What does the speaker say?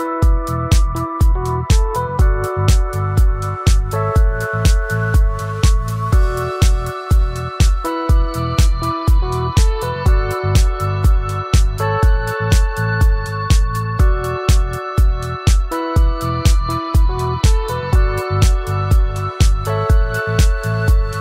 (no speech)